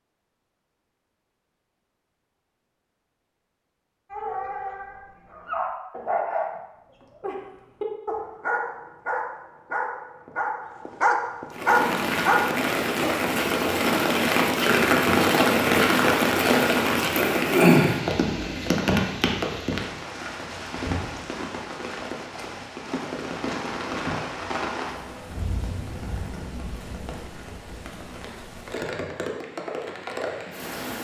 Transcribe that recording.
(no speech)